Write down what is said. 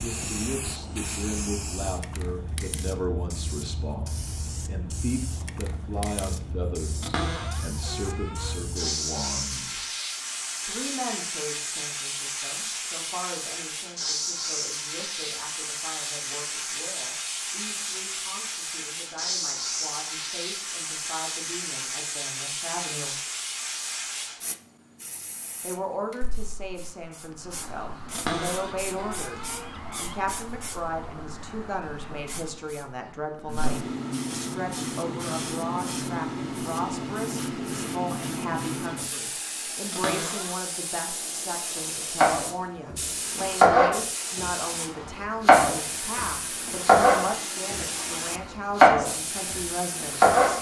Its brim with laughter that never once respond, and feet that fly on feathers, and serpent-circled wands. 3 men saved San Francisco. So far as any San Francisco existed after the fire had worked its will, these 3 constituted the dynamite squad who faced and defied the demon at Van Ness Avenue. They were ordered to save San Francisco, and they obeyed orders. And Captain McBride and his 2 gunners made history on that dreadful night, stretched over a broad tract of prosperous, peaceful, and happy country, embracing one of the best sections of California, laying waste not only the towns in its path, but doing much damage to ranch houses and country residences.